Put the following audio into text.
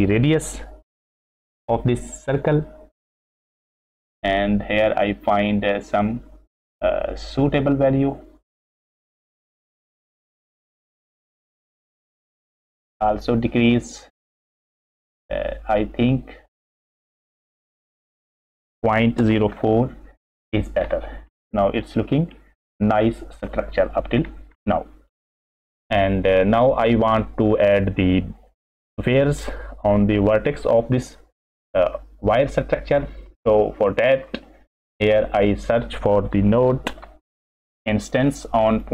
radius of this circle, and here I find some suitable value. Also decrease I think 0.04 is better. Now it's looking nice structure up till now. And now I want to add the wares on the vertex of this wire structure. So for that, here I search for the node instance on